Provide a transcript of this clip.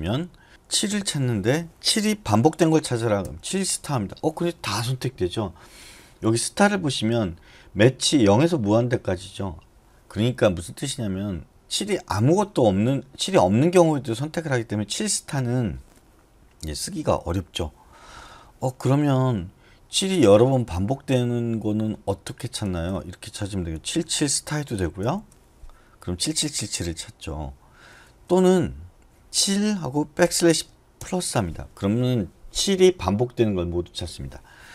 그러면 7을 찾는데 7이 반복된 걸 찾아라. 그럼 7 스타합니다. 그래 다 선택되죠. 여기 스타를 보시면 매치 0에서 무한대까지죠. 그러니까 무슨 뜻이냐면 7이 아무것도 없는 7이 없는 경우에도 선택을 하기 때문에 7 스타는 쓰기가 어렵죠. 그러면 7이 여러 번 반복되는 거는 어떻게 찾나요? 이렇게 찾으면 되겠죠. 77 스타 해도 되고요. 그럼 7777을 찾죠. 또는 7하고 백슬래시 플러스 합니다. 그러면 7이 반복되는 걸 모두 찾습니다.